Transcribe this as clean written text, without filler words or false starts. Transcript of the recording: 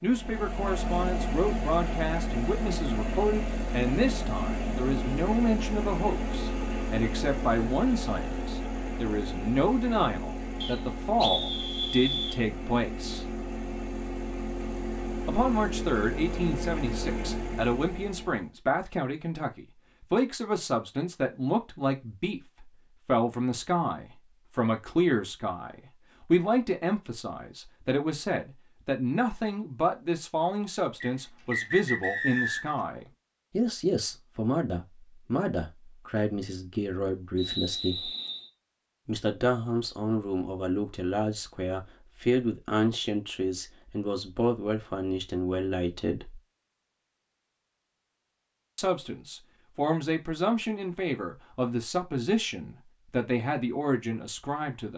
Newspaper correspondents wrote, broadcast, and witnesses reported, and this time there is no mention of a hoax. And except by one scientist, there is no denial that the fall did take place. Upon March 3, 1876, at Olympian Springs, Bath County, Kentucky, flakes of a substance that looked like beef fell from the sky, from a clear sky. We'd like to emphasize that it was said that nothing but this falling substance was visible in the sky. Yes, for Martha, cried Mrs. Gilroy breathlessly. Mr. Durham's own room overlooked a large square filled with ancient trees and was both well furnished and well lighted. Substance forms a presumption in favor of the supposition that they had the origin ascribed to them.